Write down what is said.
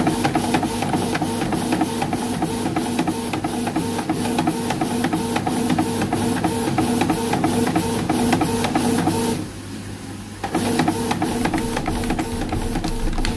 (no speech)